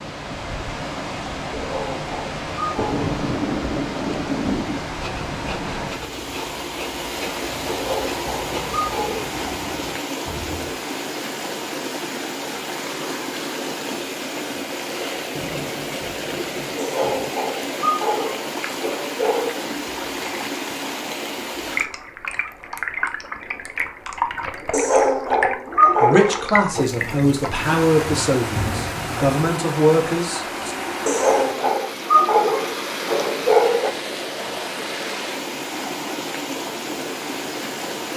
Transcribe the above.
Rich classes oppose the power of the Soviets, government of workers.